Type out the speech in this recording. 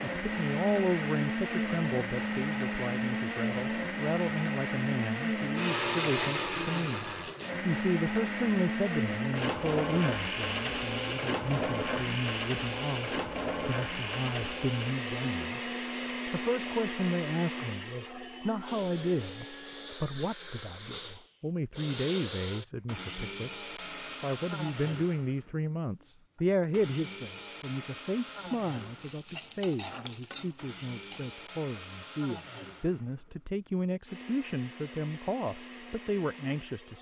Took me all over in such a tremble, but Steve replied, Mrs. Rattle, Rattle ain't like a man, he leaves everything to me. You see, the first thing they said to me in the Pearl Inn was, I don't mention it being the original house, because that's why it's been used anyway. The first question they asked me was not how I did, but what did I do? Only 3 days, eh? Said Mr. Pickwick. Why, what have you been doing these 3 months? Pierre hid his face, and with a faint smile forgot to fade, though his features now expressed horror and fear. Business to take you in execution for them costs, but they were anxious to